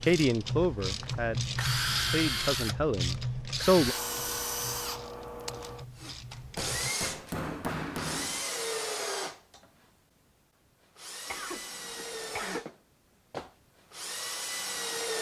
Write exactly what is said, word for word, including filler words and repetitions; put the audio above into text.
Katie and Clover had played Cousin Helen so long.